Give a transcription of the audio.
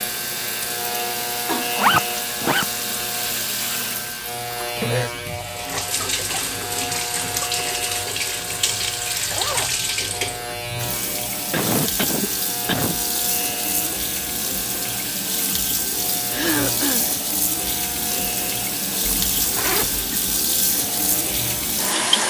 (no speech)